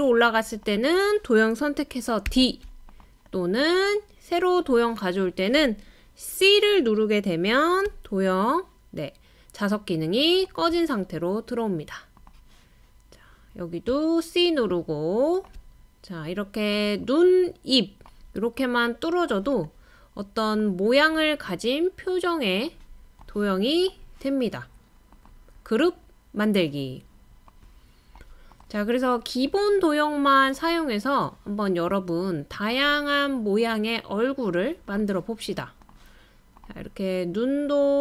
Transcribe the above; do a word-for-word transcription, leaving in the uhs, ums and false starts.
올라갔을 때는 도형 선택해서 D 또는 세로 도형 가져올 때는 C를 누르게 되면 도형 네, 자석 기능이 꺼진 상태로 들어옵니다. 자, 여기도 C 누르고 자, 이렇게 눈, 입 이렇게만 뚫어줘도 어떤 모양을 가진 표정의 도형이 됩니다. 그룹 만들기. 자, 그래서 기본 도형만 사용해서 한번 여러분 다양한 모양의 얼굴을 만들어 봅시다. 자, 이렇게 눈도